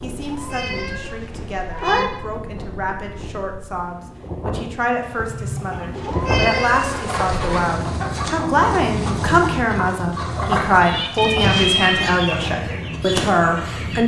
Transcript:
He seemed suddenly to shrink together and broke into rapid, short sobs, which he tried at first to smother, but at last he sobbed aloud. "How glad I am you've come, Karamazov," he cried, holding out his hand to Alyosha. With her